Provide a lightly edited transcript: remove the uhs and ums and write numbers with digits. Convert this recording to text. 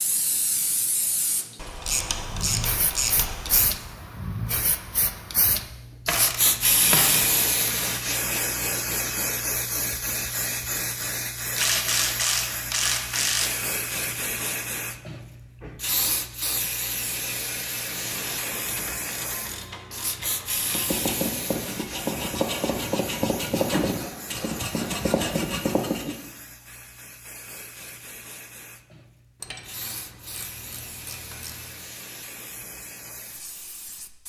(no speech)